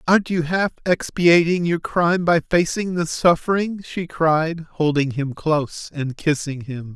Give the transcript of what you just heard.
"Aren't you half expiating your crime by facing the suffering?" she cried, holding him close and kissing him.